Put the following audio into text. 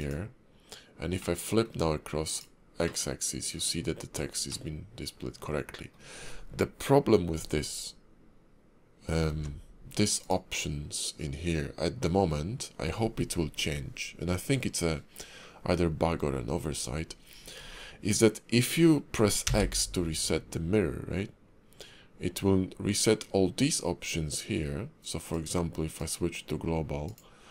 here. And if I flip now across x-axis, you see that the text is being displayed correctly. The problem with this, these options in here at the moment, I hope it will change, and I think it's a either bug or an oversight, is that if you press X to reset the mirror, right, it will reset all these options here. So for example, if I switch to global,